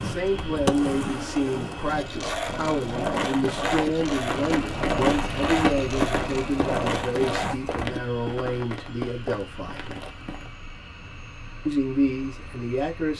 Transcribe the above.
The same plan may be seen in practice, however, in the Strand in London, once every wagon is taken down a very steep and narrow lane to the Adelphi. Using these and the accuracy